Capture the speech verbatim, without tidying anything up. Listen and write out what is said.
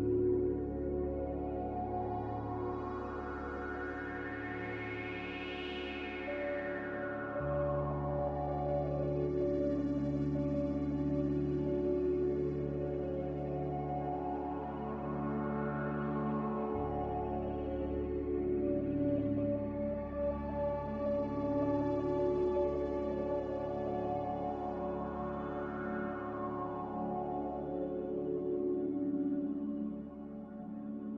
(no speech)